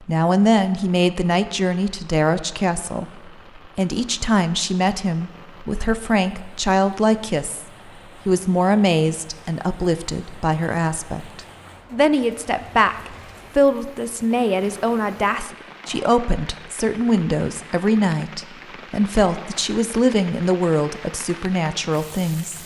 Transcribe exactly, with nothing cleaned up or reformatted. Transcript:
Now and then he made the night journey to Darach Castle, and each time she met him with her frank, childlike kiss, he was more amazed and uplifted by her aspect. Then he had stepped back, filled with dismay at his own audacity. She opened certain windows every night and felt that she was living in the world of supernatural things.